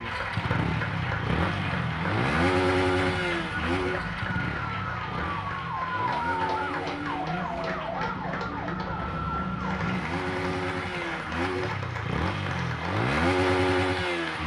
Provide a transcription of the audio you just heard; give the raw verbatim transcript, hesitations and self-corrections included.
(no speech)